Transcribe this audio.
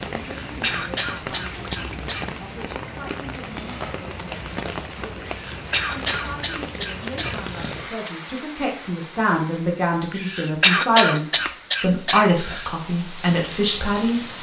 Took a cake from the stand and began to consume it in silence. The artist had coffee and ate fish patties